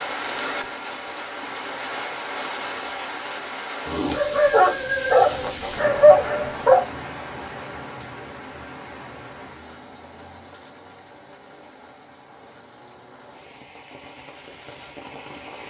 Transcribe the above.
(no speech)